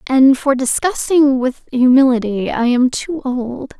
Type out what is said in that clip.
And for discussing with humility, I am too old.